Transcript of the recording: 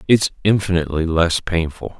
It's infinitely less painful.